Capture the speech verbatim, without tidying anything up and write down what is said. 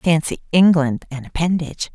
fancy England and appendage.